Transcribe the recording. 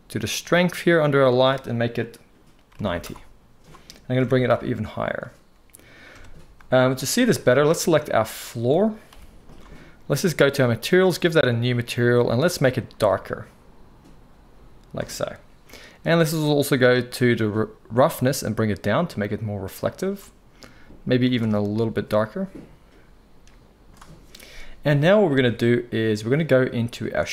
to the strength here under a light and make it 90. I'm going to bring it up even higher. To see this better, let's select our floor. Let's just go to our materials, give that a new material, and let's make it darker, like so. And let's also go to the roughness and bring it down to make it more reflective, maybe even a little bit darker. And now what we're going to do is we're going to go into our